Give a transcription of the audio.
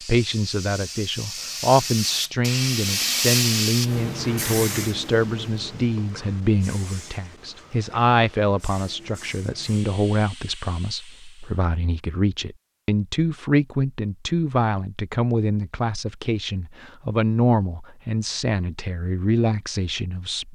Patience of that official, often strained in extending leniency toward the disturber's misdeeds, had been overtaxed. His eye fell upon a structure that seemed to hold out this promise, providing he could reach it, and too frequent and too violent to come within the classification of a normal and sanitary relaxation of spirit.